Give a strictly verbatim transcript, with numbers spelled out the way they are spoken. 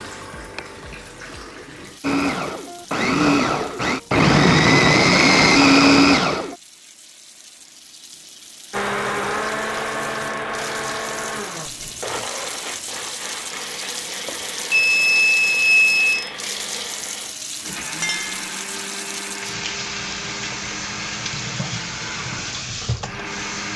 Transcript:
(no speech)